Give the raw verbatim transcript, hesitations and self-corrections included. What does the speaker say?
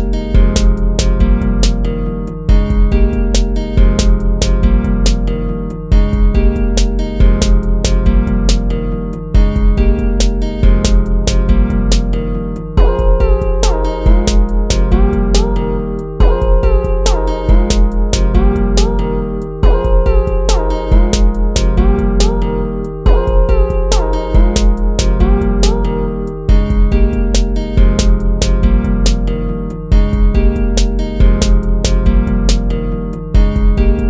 (no speech)